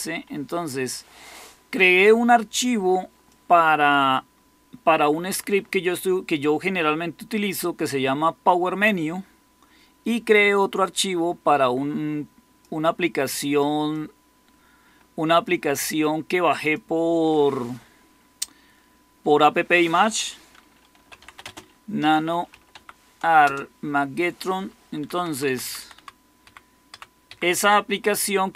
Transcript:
Entonces creé un archivo para un script que yo generalmente utilizo, que se llama Power Menu, y creé otro archivo para una aplicación que bajé por App Image, Nano Armageddon. Entonces esa aplicación